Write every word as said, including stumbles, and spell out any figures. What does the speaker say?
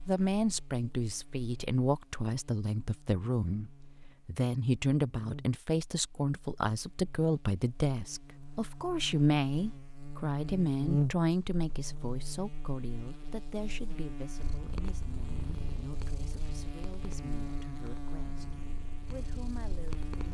The man sprang to his feet and walked twice the length of the room. Then he turned about and faced the scornful eyes of the girl by the desk. "Of course you may," cried the man, trying to make his voice so cordial that there should be visible in his manner no trace of his real dismay at her request. "With whom I live